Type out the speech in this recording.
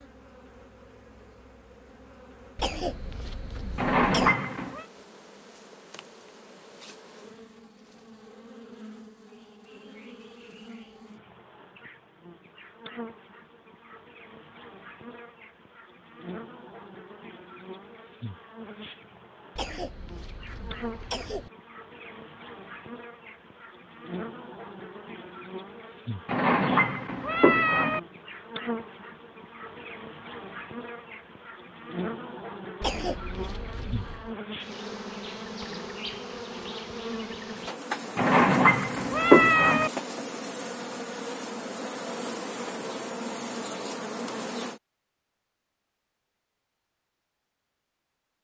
(no speech)